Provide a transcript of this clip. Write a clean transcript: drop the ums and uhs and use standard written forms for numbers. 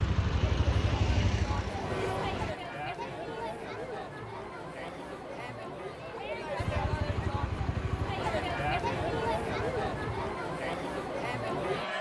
(no speech)